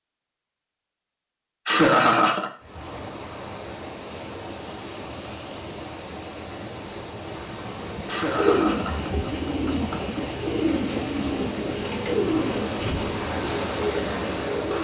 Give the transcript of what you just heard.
(no speech)